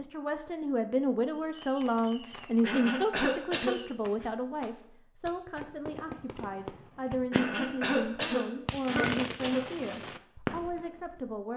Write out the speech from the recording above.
Mr. Weston, who had been a widower so long, and who seemed so perfectly comfortable without a wife, so constantly occupied, either in his business in town or among his friends here, always acceptable